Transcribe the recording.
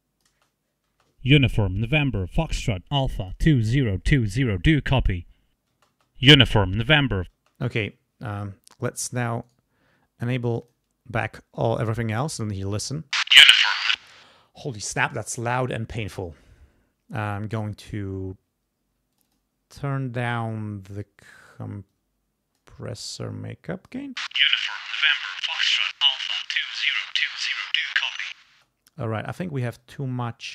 Uniform November Foxtrot Alpha 2020, do copy. Uniform November. Okay, let's now enable back everything else and you listen. Uniform. Holy snap, that's loud and painful. I'm going to turn down the compressor makeup gain. Uniform November Foxtrot Alpha 2020, do copy. All right, I think we have too much